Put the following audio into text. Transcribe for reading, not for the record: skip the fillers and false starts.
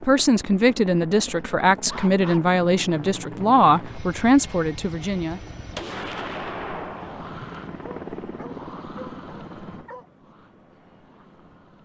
Persons convicted in the district for acts committed in violation of district law were transported to Virginia.